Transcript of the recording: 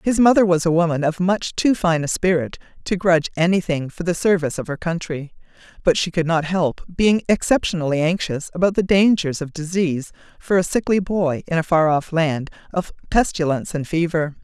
His mother was a woman of much too fine a spirit to grudge anything for the service of her country, but she could not help being exceptionally anxious about the dangers of disease for a sickly boy in a far-off land of pestilence and fever.